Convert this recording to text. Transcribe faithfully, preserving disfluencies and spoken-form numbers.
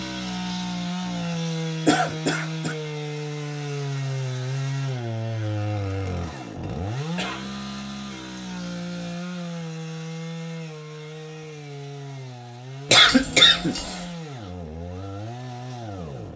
(no speech)